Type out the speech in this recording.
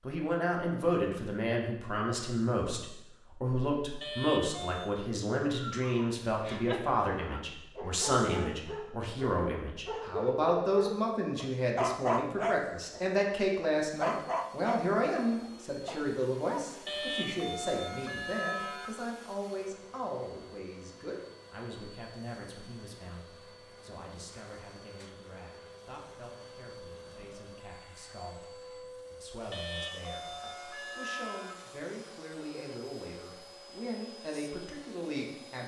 but he went out and voted for the man who promised him most, or who looked most like what his limited dreams felt to be a father image, or son image, or hero image. How about those muffins you had this morning for breakfast? And that cake last night? Well, here I am, said a cheery little voice. But you shouldn't say you needed that, because I'm always good. I was with Captain Everett when he was found, so I discovered how to get into the raft. Doc felt carefully at the base of the captain's skull. The swelling was there. Was shown very clearly a little later, when, at a particularly